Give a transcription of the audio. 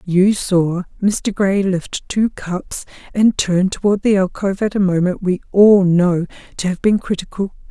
You saw Mr. Grey lift 2 cups and turn toward the alcove at a moment we all know to have been critical